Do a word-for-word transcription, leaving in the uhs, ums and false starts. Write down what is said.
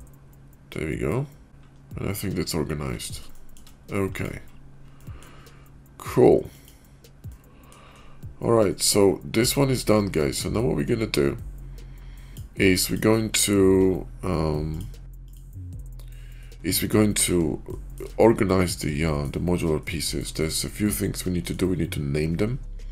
There we go. And I think that's organized. Okay. Cool. Alright, so this one is done, guys. So now what we're gonna do is we're going to um, is we're going to organize the uh, the modular pieces. There's a few things we need to do. We need to name them.